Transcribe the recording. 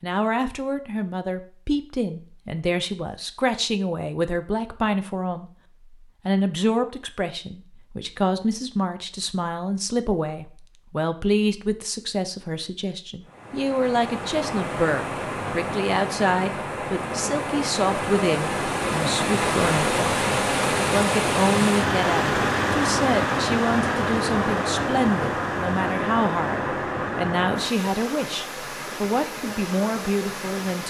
An hour afterward her mother peeped in, and there she was, scratching away with her black pinafore on, and an absorbed expression which caused Mrs. March to smile and slip away, well pleased with the success of her suggestion. You were like a chestnut burr, prickly outside, but silky soft within, and a sweet burning coffee. One could only get at it. She said she wanted to do something splendid, no matter how hard, and now she had her wish. For what could be more beautiful than